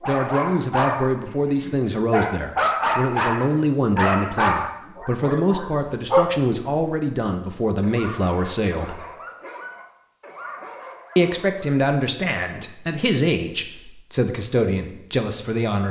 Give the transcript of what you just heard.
There are drawings of Avebury before these things arose there, when it was a lonely wonder on the plain. But for the most part, the destruction was already done before the Mayflower sailed. "You expect him to understand, at his age," said the custodian, jealous for the honor